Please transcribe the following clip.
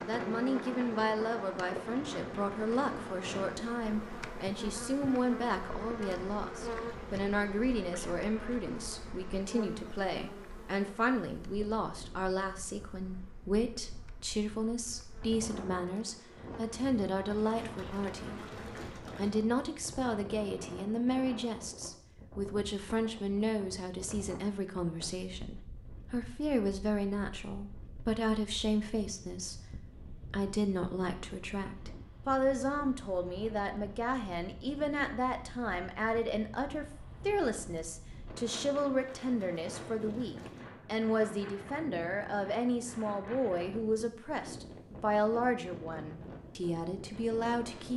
That money given by love or by friendship brought her luck for a short time, and she soon won back all we had lost. But in our greediness or imprudence, we continued to play, and finally we lost our last sequin. Wit, cheerfulness, decent manners attended our delightful party, and did not expel the gaiety and the merry jests with which a Frenchman knows how to season every conversation. Her fear was very natural, but out of shamefacedness, I did not like to retract. Father Zom told me that McGahan, even at that time, added an utter fearlessness to chivalric tenderness for the weak, and was the defender of any small boy who was oppressed by a larger one. He added to be allowed to keep